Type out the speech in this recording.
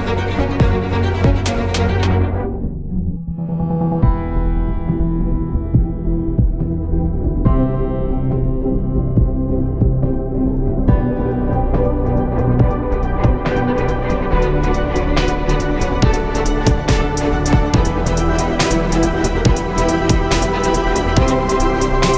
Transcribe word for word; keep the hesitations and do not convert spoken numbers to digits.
(no speech)